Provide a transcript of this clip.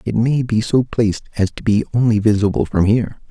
It may be so placed as to be only visible from here.